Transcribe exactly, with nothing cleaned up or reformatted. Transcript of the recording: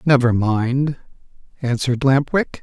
"Never mind," answered Lampwick.